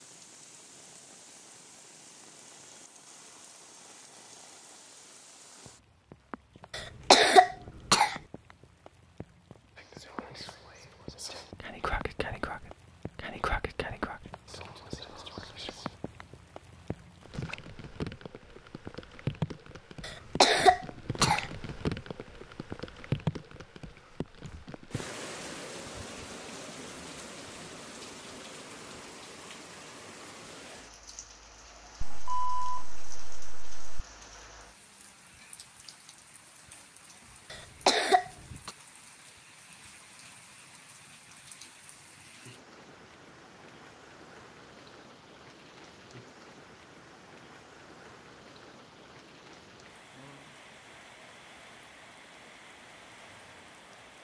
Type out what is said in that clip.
Kenny Crockett.